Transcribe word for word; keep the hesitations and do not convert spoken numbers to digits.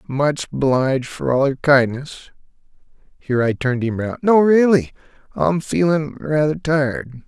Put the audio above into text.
Much obliged for all your kindness. Here I turned him round. No, really, I'm feeling rather tired.